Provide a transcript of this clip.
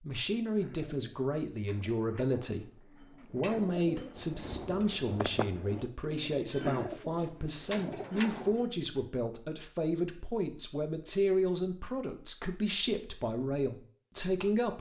Machinery differs greatly in durability. Well-made, substantial machinery depreciates about 5%. New forges were built at favoured points where materials and products could be shipped by rail, taking up